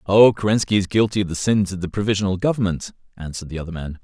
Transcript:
"Oh, Kerensky is guilty of the sins of the Provisional Government," answered the other man.